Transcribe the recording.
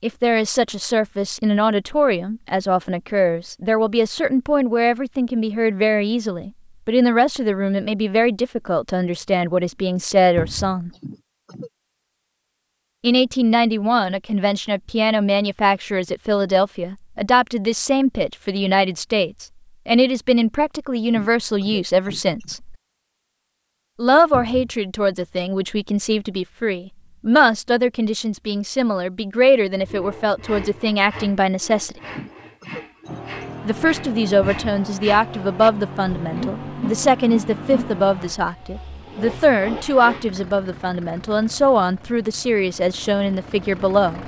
If there is such a surface in an auditorium, as often occurs, there will be a certain point where everything can be heard very easily, but in the rest of the room it may be very difficult to understand what is being said or sung. In 1891, a convention of piano manufacturers at Philadelphia adopted this same pitch for the United States, and it has been in practically universal use ever since. Love or hatred towards a thing which we conceive to be free must, other conditions being similar, be greater than if it were felt towards a thing acting by necessity. The first of these overtones is the octave above the fundamental, the second is the fifth above this octave, the third 2 octaves above the fundamental, and so on through the series as shown in the figure below.